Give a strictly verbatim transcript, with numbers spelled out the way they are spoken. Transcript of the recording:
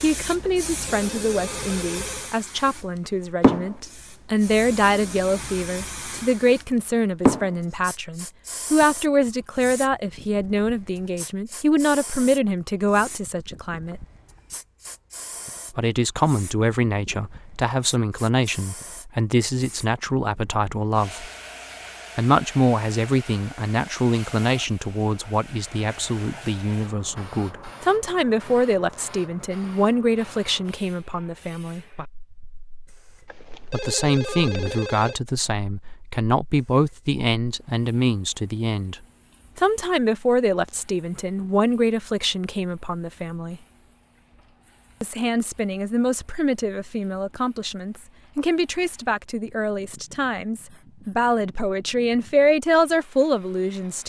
He accompanied his friend to the West Indies as chaplain to his regiment, and there died of yellow fever, to the great concern of his friend and patron, who afterwards declared that if he had known of the engagement, he would not have permitted him to go out to such a climate. But it is common to every nature to have some inclination, and this is its natural appetite or love. And much more has everything a natural inclination towards what is the absolutely universal good. Some time before they left Steventon, one great affliction came upon the family. But the same thing with regard to the same cannot be both the end and a means to the end. Some time before they left Steventon, one great affliction came upon the family. This hand spinning is the most primitive of female accomplishments, and can be traced back to the earliest times. Ballad poetry and fairy tales are full of allusions